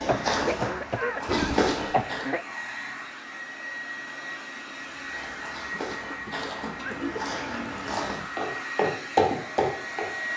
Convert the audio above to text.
(no speech)